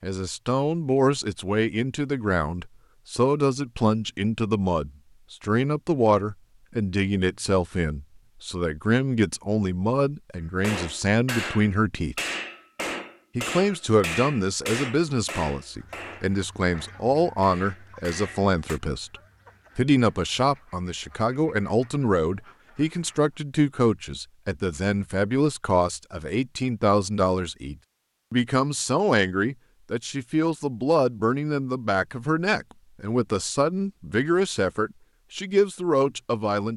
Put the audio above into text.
As a stone bores its way into the ground, so does it plunge into the mud, stirring up the water and digging itself in, so that Grim gets only mud and grains of sand between her teeth. He claims to have done this as a business policy and disclaims all honor as a philanthropist. Fitting up a shop on the Chicago and Alton Road, he constructed 2 coaches at the then fabulous cost of $18,000 each. She becomes so angry that she feels the blood burning in the back of her neck, and with a sudden, vigorous effort, she gives the roach a violent